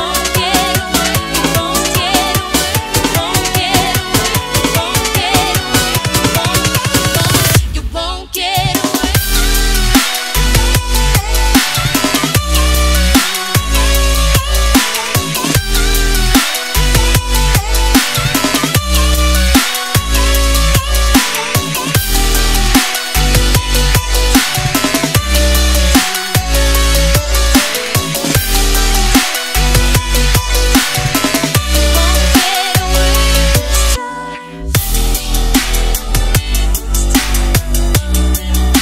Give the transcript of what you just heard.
(no speech)